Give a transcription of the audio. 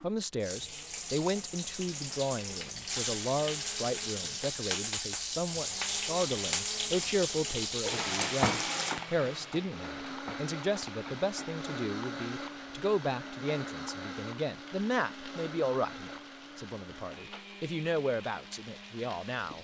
From the stairs, they went into the drawing room, which was a large, bright room decorated with a somewhat startling, though cheerful paper of a blue ground. Harris didn't know, and suggested that the best thing to do would be to go back to the entrance and begin again. "The map may be all right enough," said one of the party, "if you know whereabouts it may be all now.